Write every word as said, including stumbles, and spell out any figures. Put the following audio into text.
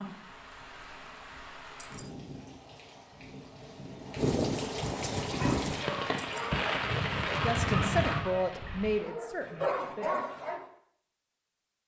Destin's second bullet made it certain that